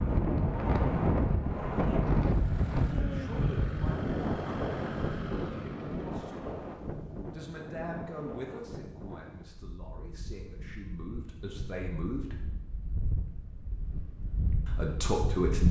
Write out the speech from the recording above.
Surely it might be completely impossible. Does Madame go with us?" inquired Mr. Lorry, seeing that she moved as they moved. And took to its